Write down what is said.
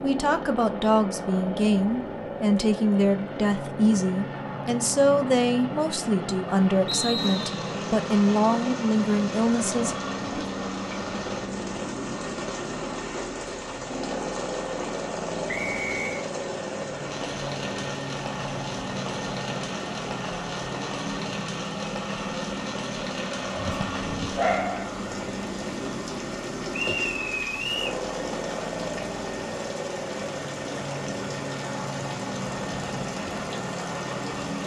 We talk about dogs being game and taking their death easy, and so they mostly do under excitement, but in long, lingering illnesses,